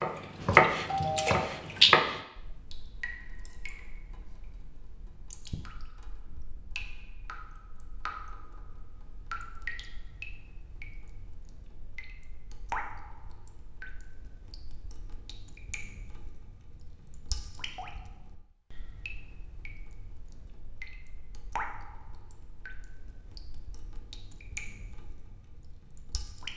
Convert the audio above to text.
(no speech)